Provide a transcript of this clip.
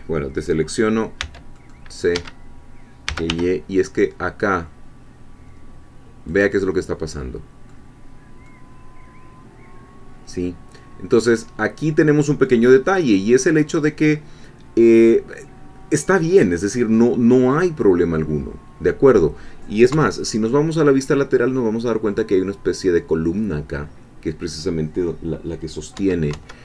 Bueno, te selecciono C e Y, y es que acá vea qué es lo que está pasando. ¿Sí? Entonces aquí tenemos un pequeño detalle, y es el hecho de que está bien, es decir, no hay problema alguno, ¿de acuerdo? Y es más, si nos vamos a la vista lateral nos vamos a dar cuenta que hay una especie de columna acá, que es precisamente la que sostiene